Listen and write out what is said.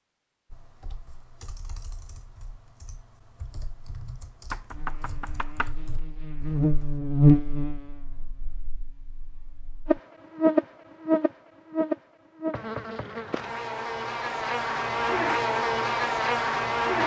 (no speech)